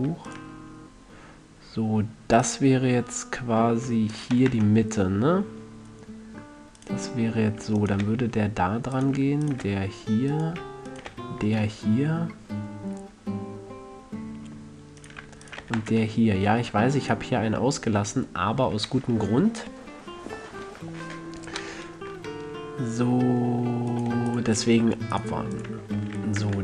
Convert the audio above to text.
hoch. So, das wäre jetzt quasi hier die Mitte, ne? Das wäre jetzt so, dann würde der da dran gehen, der hier, der hier und der hier. Ja, ich weiß, ich habe hier einen ausgelassen, aber aus gutem Grund. So, deswegen abwarten. So,